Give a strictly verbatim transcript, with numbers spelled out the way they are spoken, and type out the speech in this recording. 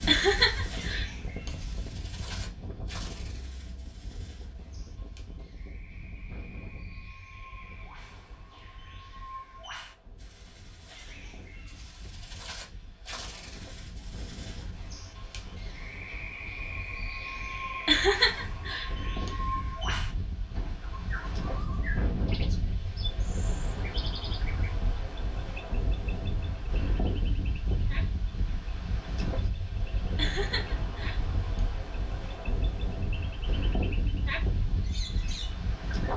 (no speech)